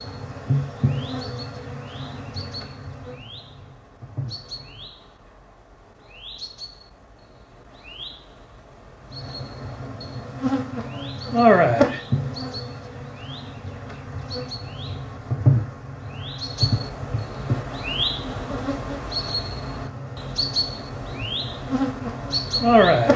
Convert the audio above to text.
All right. All right.